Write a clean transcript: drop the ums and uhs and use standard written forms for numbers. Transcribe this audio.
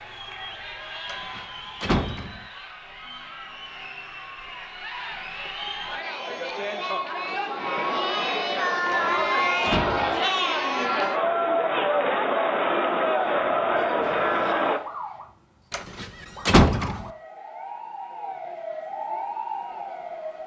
(no speech)